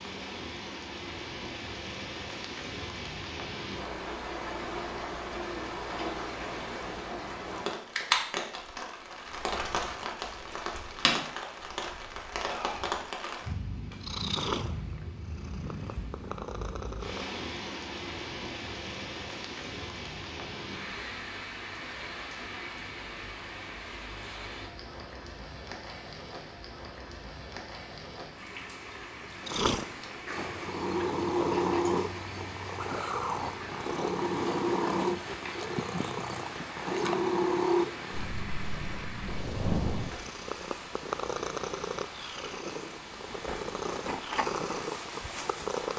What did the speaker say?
(no speech)